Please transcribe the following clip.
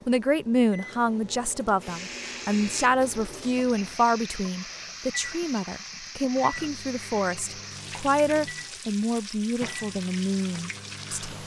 When the great moon hung just above them, and shadows were few and far between, the Tree Mother came walking through the forest, quieter and more beautiful than the moon.